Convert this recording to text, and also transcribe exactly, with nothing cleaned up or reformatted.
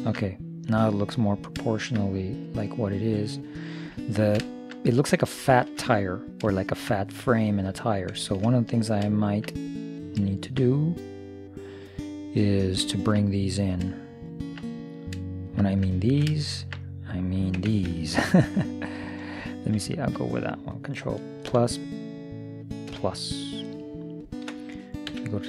Okay, now it looks more proportionally like what it is. The it looks like a fat tire, or like a fat frame in a tire. So one of the things I might need to do is to bring these in. When I mean these, I mean these. Let me see, I'll go with that one. Control plus, plus. Go to